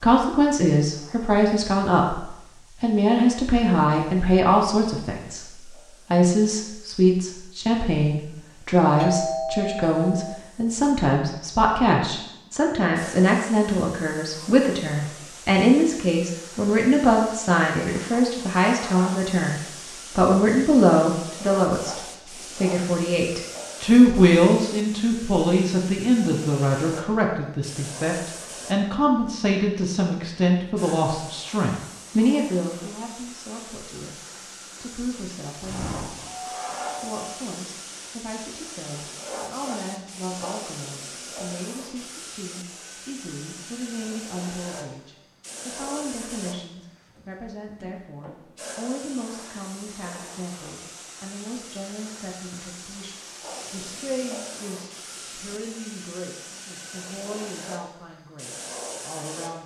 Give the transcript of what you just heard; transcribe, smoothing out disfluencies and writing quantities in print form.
Consequence is, her price has gone up, and man has to pay high and pay all sorts of things. Ices, sweets, champagne, drives, church-goings, and sometimes spot cash. Sometimes an accidental occurs with the term, and in this case, when written above the sign, it refers to the highest tone of the term, but when written below, to the lowest. Figure 48. 2 wheels in 2 pulleys at the end of the rudder corrected this defect and compensated to some extent for the loss of strength. Many a girl who have been so put to it to prove herself a woman. For of course, suffice it to say, all men love all girls, and they will succeed easily to the name of untold age. The following definitions represent, therefore, only the most commonly found examples and the most generally accepted interpretations. Disgrace is purity and grace. The glory is alpine grace. All around